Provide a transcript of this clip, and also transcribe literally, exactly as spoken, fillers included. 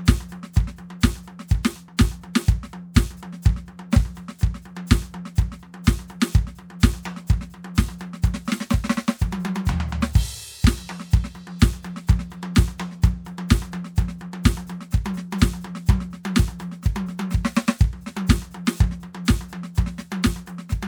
(no speech)